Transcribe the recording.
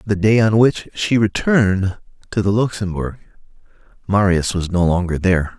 The day on which she returned to the Luxembourg, Marius was no longer there.